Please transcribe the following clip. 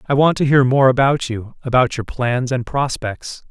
I want to hear more about you, about your plans and prospects.